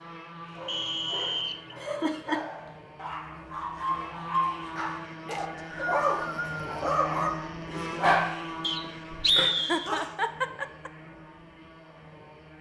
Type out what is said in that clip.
(no speech)